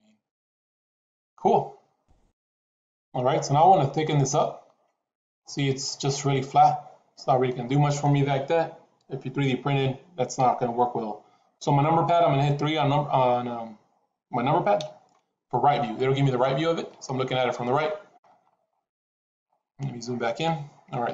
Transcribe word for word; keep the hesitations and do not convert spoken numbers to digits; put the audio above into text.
Cool. All right, so now I want to thicken this up. See, it's just really flat. It's not really going to do much for me like that. If you three D printed, that's not going to work well. So my number pad, I'm going to hit three on, number, on um, my number pad for right view. It'll give me the right view of it. So I'm looking at it from the right. Let me zoom back in. All right.